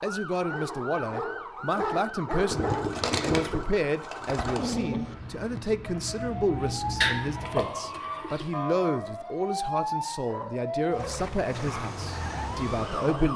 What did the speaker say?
As regarded Mr. Waller, Mike liked him personally and was prepared, as we have seen, to undertake considerable risks in his defense. But he loathed with all his heart and soul the idea of supper at his house.